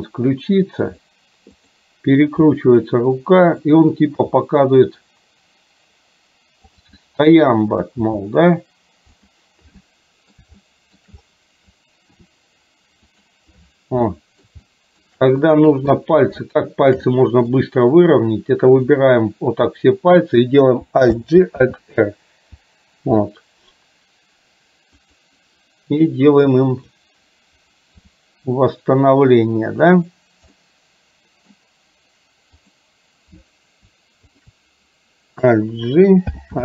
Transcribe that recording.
Включиться, перекручивается рука, и он типа показывает стоямба, мол, да? О. Когда нужно пальцы, как пальцы можно быстро выровнять, это выбираем вот так все пальцы и делаем Alt-G, Alt-R. Вот. И делаем им восстановление, да? Alt-G,